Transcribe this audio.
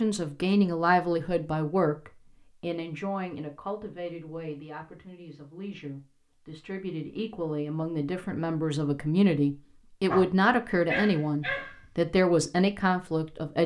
of gaining a livelihood by work and enjoying in a cultivated way the opportunities of leisure distributed equally among the different members of a community, it would not occur to anyone that there was any conflict of